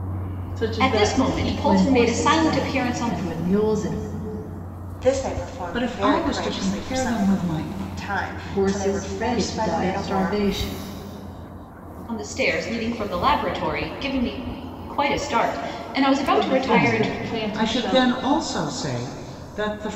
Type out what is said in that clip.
At this moment, Poulter made a silent appearance on yours and this I performed. But if I was to compare them with my horses ready to die of starvation. On the stairs leading from the laboratory, giving me quite a start, and I was about to retire into I should then also say that the